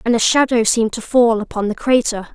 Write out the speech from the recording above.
and a shadow seemed to fall upon the crater.